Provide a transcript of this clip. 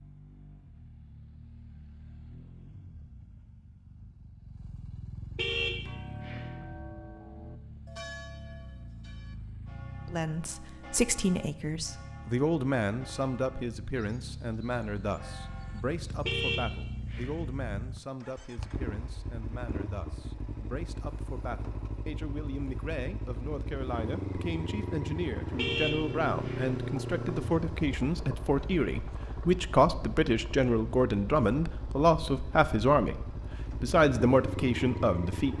Length 16 acres. The old man summed up his appearance and manner thus. Braced up for battle. The old man summed up his appearance and manner thus. Braced up for battle. Major William McRae of North Carolina became chief engineer to General Brown and constructed the fortifications at Fort Erie, which cost the British General Gordon Drummond the loss of half his army. Besides the mortification of defeat,